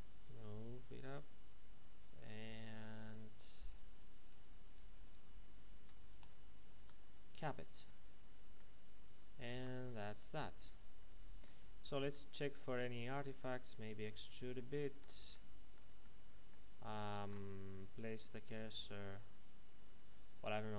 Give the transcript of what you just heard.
Move it up and cap it, and that's that. So let's check for any artifacts. Maybe extrude a bit, place the cursor, well, I don't know,